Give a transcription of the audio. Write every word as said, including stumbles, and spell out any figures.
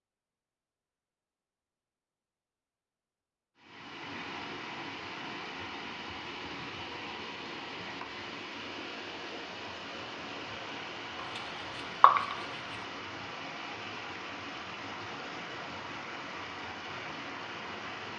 (no speech)